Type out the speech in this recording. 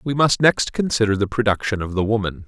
We must next consider the production of the woman.